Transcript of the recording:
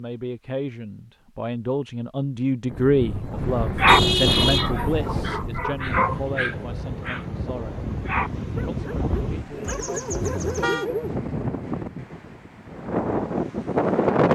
may be occasioned by indulging an undue degree of love. Sentimental bliss is generally followed by sentimental sorrow. Consequently, people